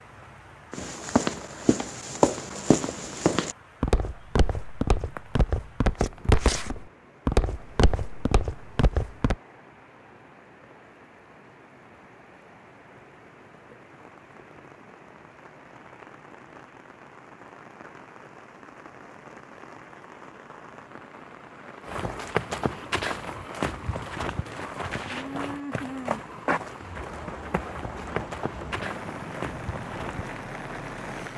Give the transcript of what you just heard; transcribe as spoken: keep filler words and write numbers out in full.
(no speech)